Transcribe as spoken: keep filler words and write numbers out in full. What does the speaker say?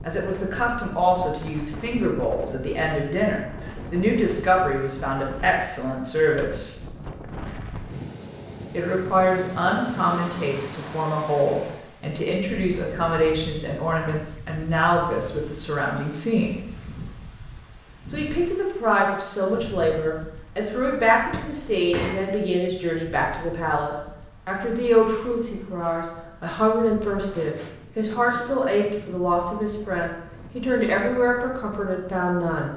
As it was the custom also to use finger bowls at the end of dinner, the new discovery was found of excellent service. It requires uncommon taste to form a whole and to introduce accommodations and ornaments analogous with the surrounding scene. So he picked up the prize of so much labor and threw it back into the sea and then began his journey back to the palace. After thee, O truth, he cries, I hungered and thirsted. His heart still ached for the loss of his friend. He turned everywhere for comfort and found none.